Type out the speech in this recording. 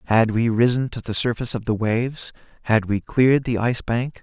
Had we risen to the surface of the waves? Had we cleared the ice bank?